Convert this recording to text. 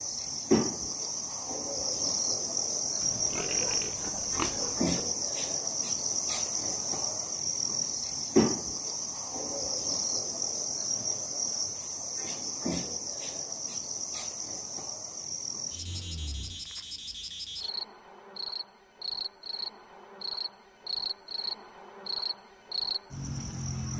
(no speech)